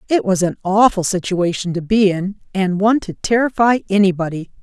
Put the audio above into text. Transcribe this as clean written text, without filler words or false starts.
It was an awful situation to be in, and one to terrify anybody.